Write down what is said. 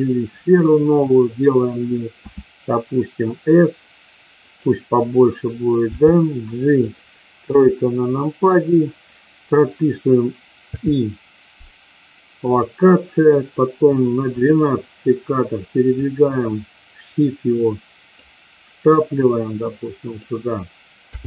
И сферу новую сделаем ей, допустим, S. Пусть побольше будет, да, G. Тройка на нампаде. Прописываем и локация. Потом на 12 кадрах передвигаем Shift его. Втапливаем, допустим, сюда.